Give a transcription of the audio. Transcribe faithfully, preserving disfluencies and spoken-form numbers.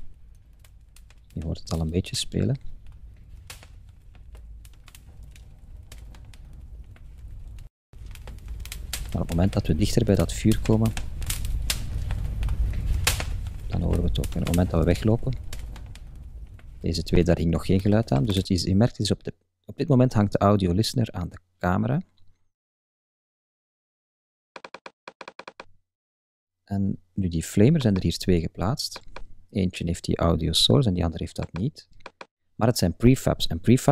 Je hoort het al een beetje spelen. Maar op het moment dat we dichter bij dat vuur komen, dan horen we het ook. En op het moment dat we weglopen, deze twee, daar hing nog geen geluid aan. Dus het is, je merkt het is op, de, op dit moment hangt de audio listener aan de camera. En nu die flamer zijn er hier twee geplaatst. Eentje heeft die audio source en die andere heeft dat niet. Maar het zijn prefabs. En prefabs